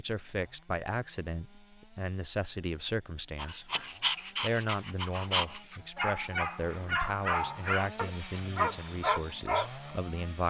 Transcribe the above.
are fixed by accident and necessity of circumstance. They are not the normal expression of their own powers interacting with the needs and resources of the environment.